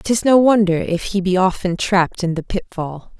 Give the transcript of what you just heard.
'Tis no wonder if he be often trapped in the pitfall.